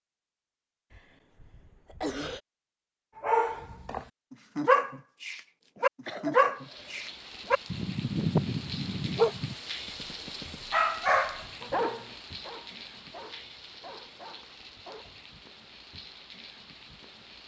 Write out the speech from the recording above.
(no speech)